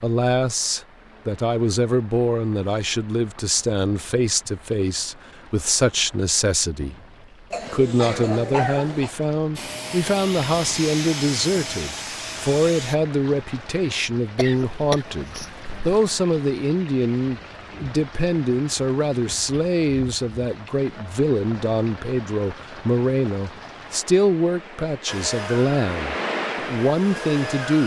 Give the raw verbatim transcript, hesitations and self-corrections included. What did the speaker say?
Alas, that I was ever born, that I should live to stand face to face with such necessity. Could not another hand be found? We found the hacienda deserted, for it had the reputation of being haunted, though some of the Indian dependents are rather slaves of that great villain Don Pedro Moreno, still work patches of the land. One thing to do